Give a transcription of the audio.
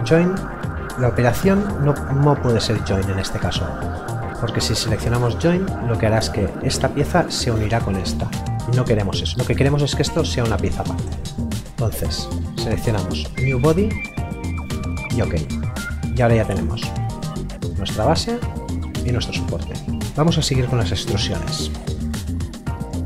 Join, la operación no puede ser join en este caso, porque si seleccionamos join lo que hará es que esta pieza se unirá con esta y no queremos eso, lo que queremos es que esto sea una pieza aparte. Entonces seleccionamos New Body y OK, y ahora ya tenemos nuestra base y nuestro soporte. Vamos a seguir con las extrusiones.